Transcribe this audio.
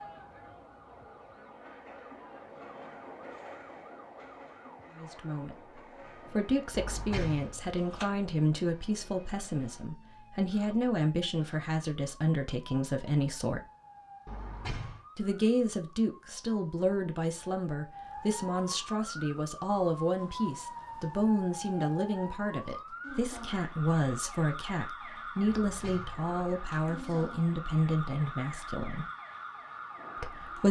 Moment. For Duke's experience had inclined him to a peaceful pessimism, and he had no ambition for hazardous undertakings of any sort. To the gaze of Duke, still blurred by slumber, this monstrosity was all of one piece. The bone seemed a living part of it. This cat was, for a cat, needlessly tall, powerful, independent, and masculine.